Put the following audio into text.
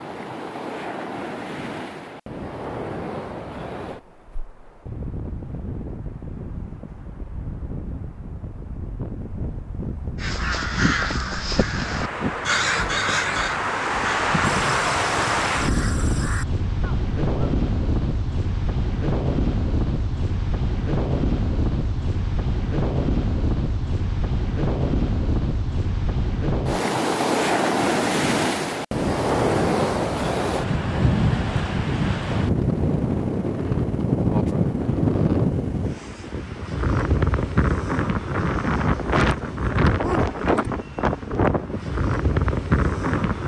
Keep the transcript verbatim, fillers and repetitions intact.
(no speech)